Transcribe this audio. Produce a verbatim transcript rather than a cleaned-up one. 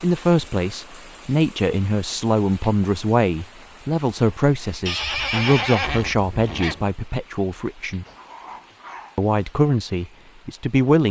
In the first place, nature in her slow and ponderous way levels her processes and rubs off her sharp edges by perpetual friction. A wide currency is to be willing